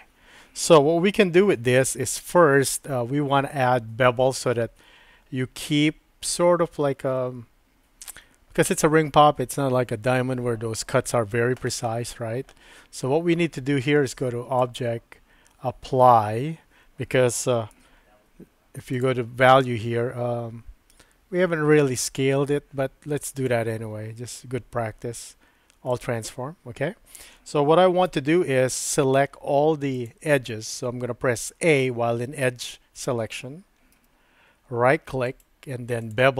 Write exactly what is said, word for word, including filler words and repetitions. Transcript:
So what we can do with this is first uh, we want to add bevel so that you keep sort of like a, because it's a ring pop, it's not like a diamond where those cuts are very precise, right? So what we need to do here is go to Object, Apply, because uh, if you go to Value here, um, we haven't really scaled it, but let's do that anyway. Just good practice. All transform. Okay. So what I want to do is select all the edges. So I'm going to press A while in edge selection. Right click and then bevel.